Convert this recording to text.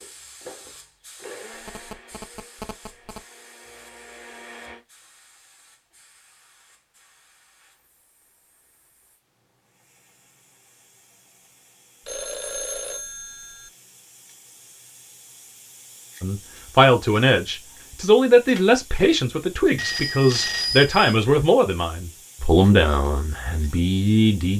Filed to an edge. 'Tis only that they've less patience with the twigs, because their time is worth more than mine. Pull 'em down and be